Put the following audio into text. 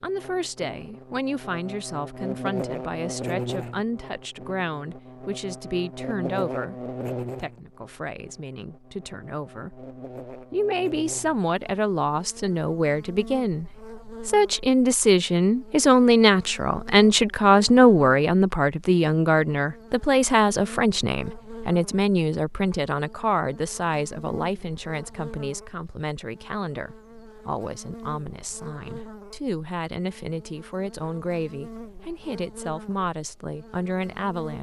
On the first day, when you find yourself confronted by a stretch of untouched ground which is to be turned over, technical phrase meaning to turn over, you may be somewhat at a loss to know where to begin. Such indecision is only natural and should cause no worry on the part of the young gardener. The place has a French name, and its menus are printed on a card the size of a life insurance company's complimentary calendar. Always an ominous sign. Too had an affinity for its own gravy, and hid itself modestly under an avalanche